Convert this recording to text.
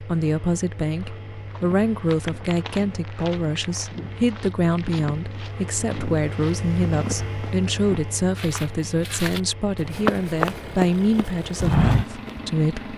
On the opposite bank, a rank growth of gigantic bulrushes hid the ground beyond, except where it rose in hillocks and showed its surface of desert sand spotted here and there by mean patches of heath. To it,